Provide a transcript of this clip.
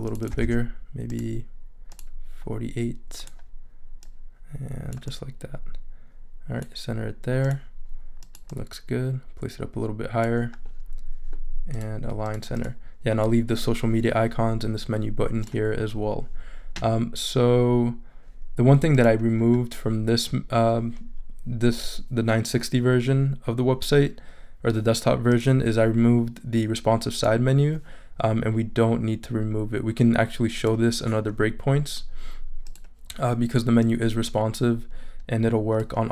a little bit bigger, maybe 48, and just like that. All right, center it there. Looks good. Place it up a little bit higher and align center. Yeah, and I'll leave the social media icons in this menu button here as well. So the one thing that I removed from this the 960 version of the website, or the desktop version, is I removed the responsive side menu, and we don't need to remove it. We can actually show this in other breakpoints because the menu is responsive and it'll work on